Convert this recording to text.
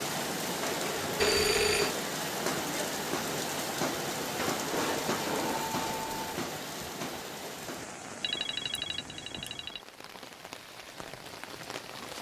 (no speech)